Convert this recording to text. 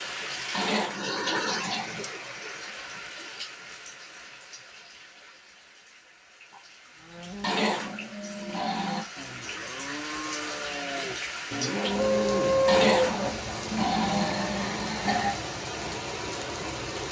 (no speech)